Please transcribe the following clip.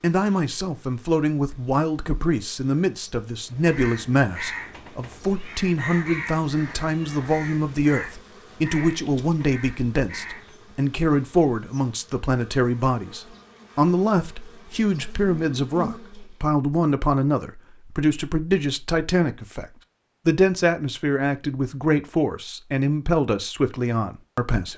and I myself am floating with wild caprice in the midst of this nebulous mass of 1,400,000 times the volume of the earth, into which it will one day be condensed and carried forward amongst the planetary bodies. On the left, huge pyramids of rock, piled one upon another, produced a prodigious titanic effect. The dense atmosphere acted with great force and impelled us swiftly on our passage.